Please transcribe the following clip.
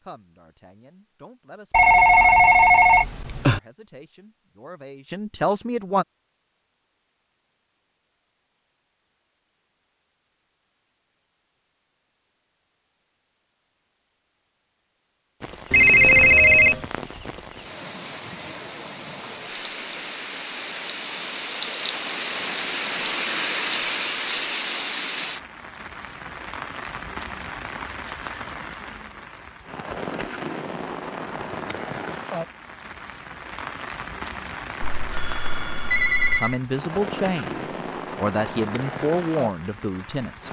Come, D'Artagnan, don't let us play silence. Your hesitation, your evasion, tells me at once. Some invisible chain, or that he had been forewarned of the lieutenant's